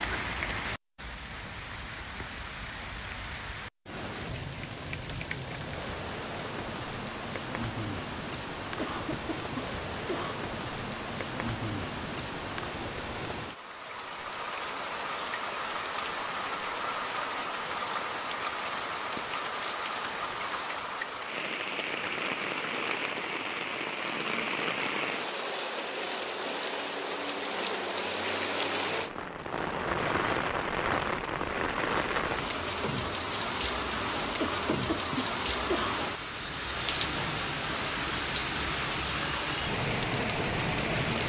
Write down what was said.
Mhm. Mhm.